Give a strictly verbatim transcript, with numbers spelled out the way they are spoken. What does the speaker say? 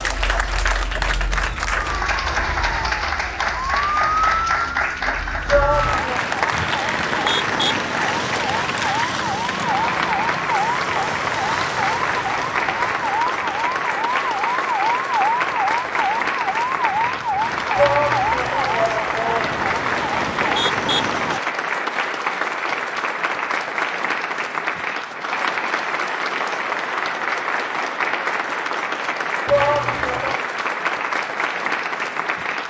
(no speech)